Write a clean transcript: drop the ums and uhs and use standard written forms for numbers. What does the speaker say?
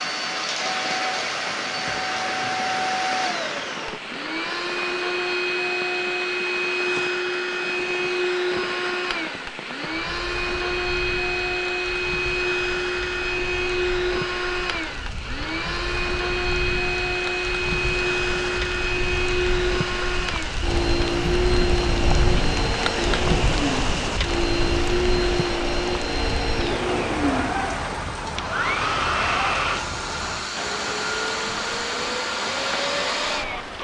(no speech)